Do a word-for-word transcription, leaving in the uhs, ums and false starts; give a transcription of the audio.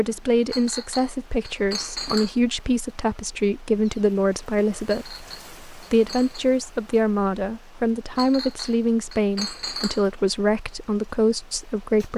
are displayed in successive pictures on a huge piece of tapestry given to the lords by Elizabeth. The adventures of the Armada, from the time of its leaving Spain until it was wrecked on the coasts of Great Britain.